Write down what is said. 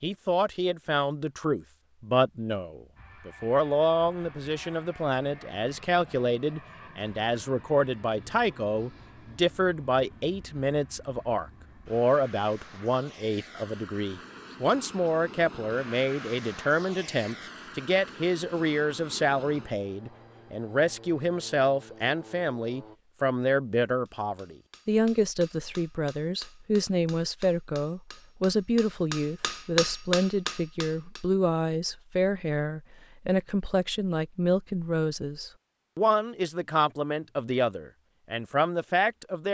He thought he had found the truth, but no. Before long, the position of the planet, as calculated and as recorded by Tycho, differed by 8 minutes of arc, or about 1/8 of a degree. Once more, Kepler made a determined attempt to get his arrears of salary paid and rescue himself and family from their bitter poverty. The youngest of the 3 brothers, whose name was Ferko, was a beautiful youth with a splendid figure, blue eyes, fair hair, and a complexion like milk and roses. One is the complement of the other, and from the fact of their